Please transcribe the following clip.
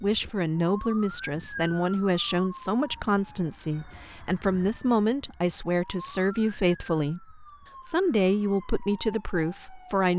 wish for a nobler mistress than one who has shown so much constancy, and from this moment I swear to serve you faithfully. Some day you will put me to the proof, for I